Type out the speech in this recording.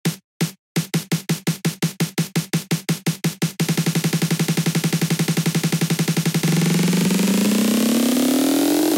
(no speech)